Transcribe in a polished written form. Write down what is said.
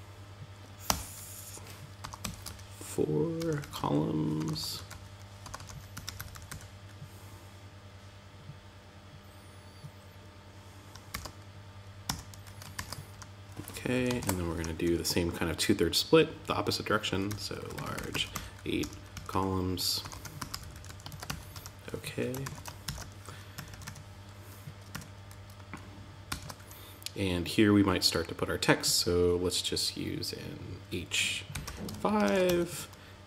4 columns. Okay, and then we're going to do the same kind of 2/3 split, the opposite direction. So large 8 columns. Okay. And here we might start to put our text. So let's just use an H5